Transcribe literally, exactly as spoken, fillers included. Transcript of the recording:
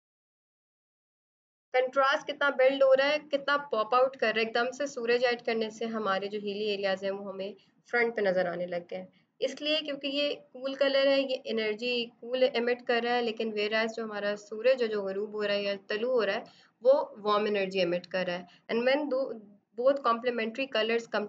Contrast कितना build हो रहा है, कितना पॉप आउट कर रहा है, एकदम से सूरज ऐड करने से हमारे जो हिली एरियाज हैं वो हमें फ्रंट पे नज़र आने लग गए, इसलिए क्योंकि ये कूल कलर है, ये एनर्जी कूल एमिट कर रहा है, लेकिन वेराज जो हमारा सूरज जो गरूब हो रहा है या तलू हो रहा है वो वार्म एनर्जी एमिट कर रहा है। एंड व्हेन दो बोथ कॉम्प्लीमेंट्री कलर्स कम